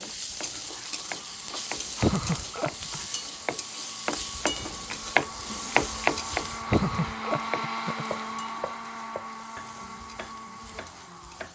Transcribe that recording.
(no speech)